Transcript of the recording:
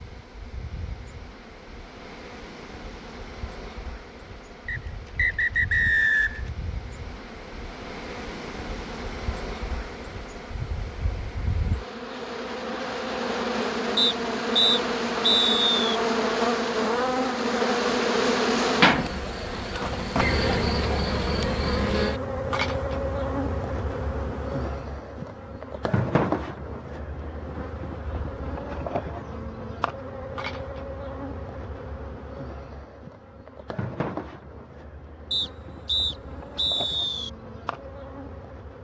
(no speech)